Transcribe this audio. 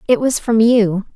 It was from you.